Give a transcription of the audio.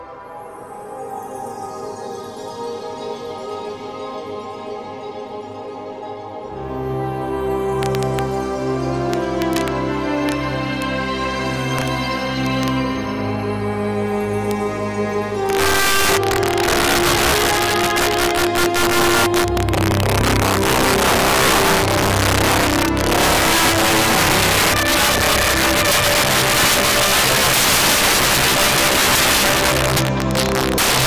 (no speech)